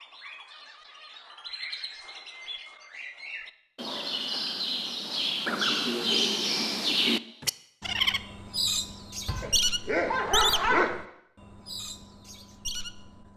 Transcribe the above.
(no speech)